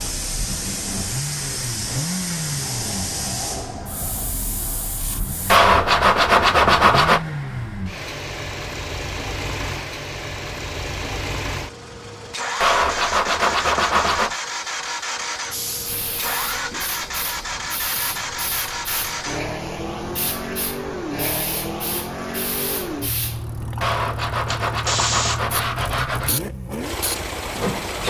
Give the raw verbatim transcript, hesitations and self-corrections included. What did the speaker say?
You